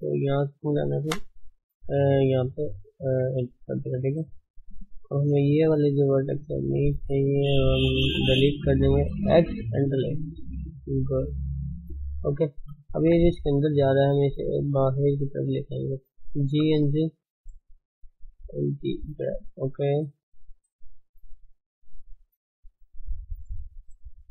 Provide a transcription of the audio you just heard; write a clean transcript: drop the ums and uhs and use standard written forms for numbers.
तो यहाँ क्यों जाना है, यहाँ पे एंटर कर देगा, ठीक है। और हमें ये वाले जो वर्टेक्स नहीं चाहिए हम डिलीट कर देंगे, एक्स एंटर गुड ओके। अब ये इसके अंदर जा रहा है, हमें इसे बाहर की तरफ लेके आएंगे, जी एन जी ओके।